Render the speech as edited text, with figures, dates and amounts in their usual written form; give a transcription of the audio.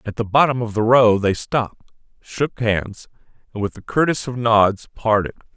At the bottom of the row they stopped, shook hands, and with the curtest of nods parted.